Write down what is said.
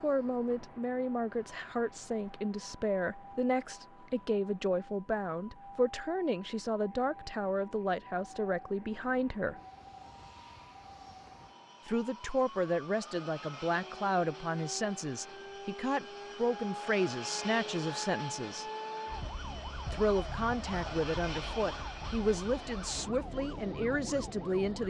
For a moment, Mary Margaret's heart sank in despair. The next, it gave a joyful bound, for turning she saw the dark tower of the lighthouse directly behind her. Through the torpor that rested like a black cloud upon his senses, he caught broken phrases, snatches of sentences. Thrill of contact with it underfoot, he was lifted swiftly and irresistibly into the